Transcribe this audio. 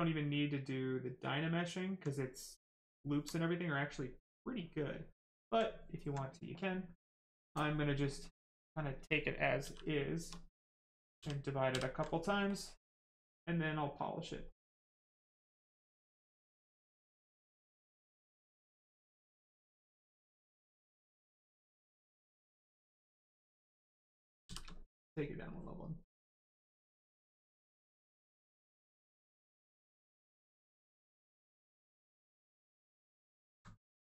don't even need to do the Dynameshing because its loops and everything are actually pretty good. But if you want to, you can. I'm going to just kind of take it as is and divide it a couple times, and then I'll polish it. Take it down one level.